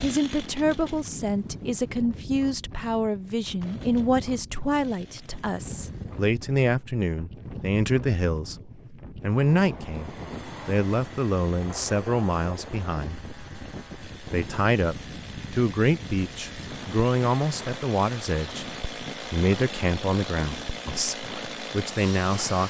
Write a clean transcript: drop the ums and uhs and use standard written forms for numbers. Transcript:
His imperturbable scent is a confused power of vision in what is twilight to us. Late in the afternoon they entered the hills, and when night came they had left the lowlands several miles behind. They tied up to a great beech growing almost at the water's edge, and made their camp on the ground, which they now saw